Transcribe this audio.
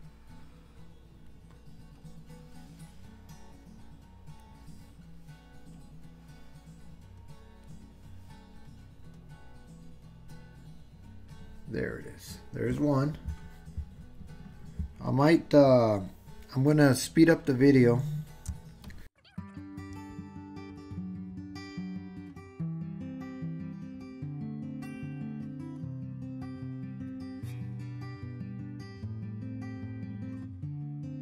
There it is. There's one. I'm gonna speed up the video.